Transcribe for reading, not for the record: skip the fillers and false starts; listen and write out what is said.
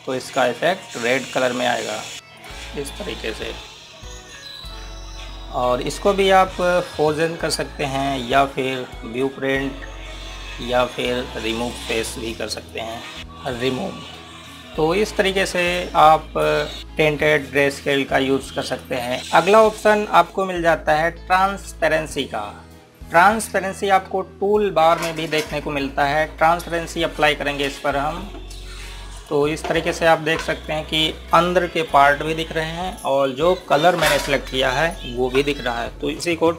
तो इसका effect red colour में आएगा इस तरीके से। और इसको भी आप फ्रोजन कर सकते हैं या फिर व्यू प्रिंट या फिर रिमूव फेस भी कर सकते हैं, रिमूव। तो इस तरीके से आप टेंटेड ग्रे स्केल का यूज़ कर सकते हैं। अगला ऑप्शन आपको मिल जाता है ट्रांसपेरेंसी का। ट्रांसपेरेंसी आपको टूल बार में भी देखने को मिलता है। ट्रांसपेरेंसी अप्लाई करेंगे इस पर हम, तो इस तरीके से आप देख सकते हैं कि अंदर के पार्ट भी दिख रहे हैं और जो कलर मैंने सेलेक्ट किया है वो भी दिख रहा है। तो इसी को